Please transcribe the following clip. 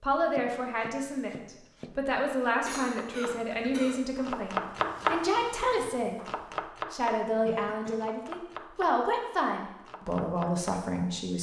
Paula therefore had to submit, but that was the last time that Teresa had any reason to complain. "And Jack Tennyson!" shouted Lily Allen delightedly. "Well, what fun!" But of all the suffering she was